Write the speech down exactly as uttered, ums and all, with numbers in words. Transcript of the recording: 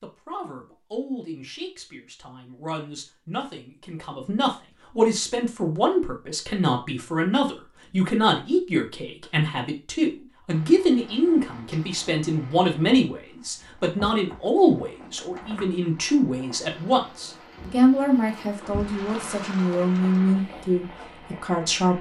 The proverb, old in Shakespeare's time, runs, "Nothing can come of nothing." What is spent for one purpose cannot be for another. You cannot eat your cake and have it too. A given income can be spent in one of many ways, but not in all ways, or even in two ways at once. The gambler might have told you what such an wrong meaning to a card sharp